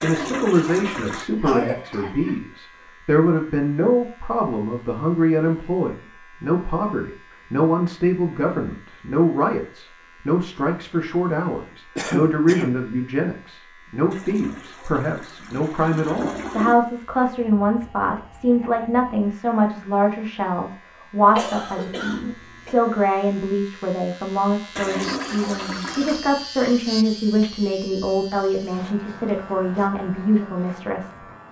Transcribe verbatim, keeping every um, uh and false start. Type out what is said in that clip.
In a civilization of super expertise, there would have been no problem of the hungry unemployed, no poverty, no unstable government, no riots, no strikes for short hours, no derision of eugenics, no thieves, perhaps no crime at all. The houses clustered in one spot seemed like nothing so much as larger shells washed up by the sea. So gray and bleached were they from long exposure to season. He discussed certain changes he wished to make in the old Elliot mansion to fit it for a young and beautiful mistress.